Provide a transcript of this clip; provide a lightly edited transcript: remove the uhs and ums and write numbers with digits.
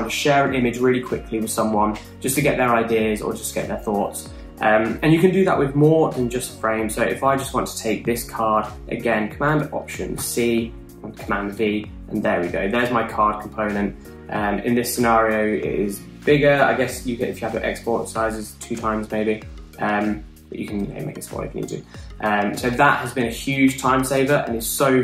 share an image really quickly with someone just to get their ideas or just get their thoughts. And you can do that with more than just a frame. So if I just want to take this card, again, Command-Option-C and Command-V, and there we go. There's my card component. In this scenario, it is bigger. I guess you get, if you have your export sizes 2 times maybe, but you can make it smaller if you need to. So that has been a huge time saver and is so